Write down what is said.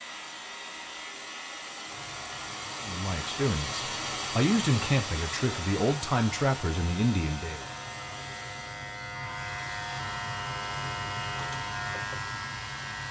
In my experience, I used in camping a trick of the old-time trappers in the Indian days.